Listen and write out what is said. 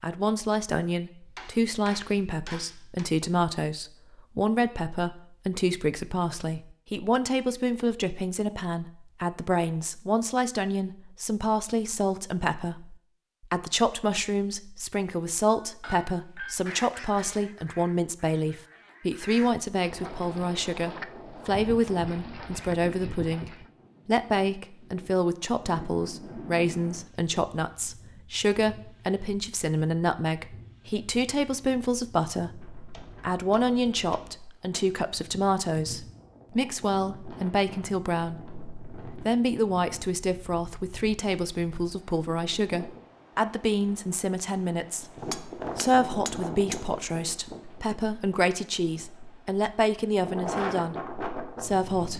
Add 1 sliced onion, 2 sliced green peppers and 2 tomatoes, 1 red pepper and 2 sprigs of parsley. Heat 1 tablespoonful of drippings in a pan. Add the brains, 1 sliced onion, some parsley, salt and pepper. Add the chopped mushrooms, sprinkle with salt, pepper, some chopped parsley and 1 minced bay leaf. Beat 3 whites of eggs with pulverised sugar, flavour with lemon and spread over the pudding. Let bake and fill with chopped apples, raisins and chopped nuts, sugar and a pinch of cinnamon and nutmeg. Heat 2 tablespoonfuls of butter. Add 1 onion chopped and 2 cups of tomatoes. Mix well and bake until brown. Then beat the whites to a stiff froth with 3 tablespoonfuls of pulverised sugar. Add the beans and simmer 10 minutes. Serve hot with a beef pot roast, pepper and grated cheese, and let bake in the oven until done. Serve hot.